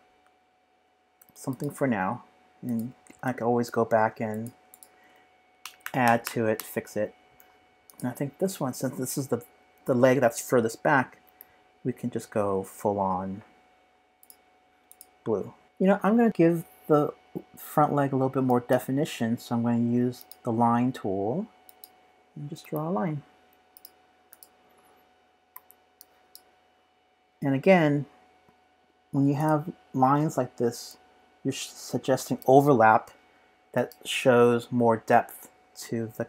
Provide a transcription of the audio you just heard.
something for now, and I can always go back and add to it, fix it. And I think this one, since this is the leg that's furthest back, we can just go full on blue. You know, I'm going to give the front leg a little bit more definition, so I'm going to use the line tool and just draw a line. And again, when you have lines like this, you're suggesting overlap that shows more depth to the